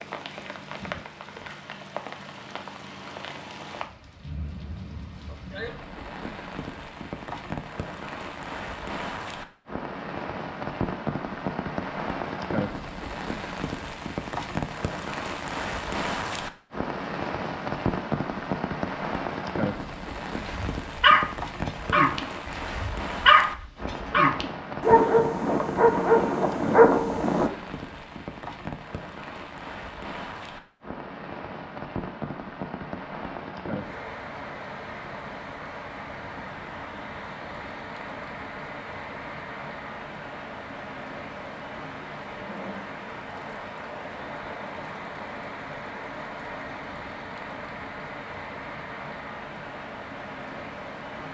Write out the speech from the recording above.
(no speech)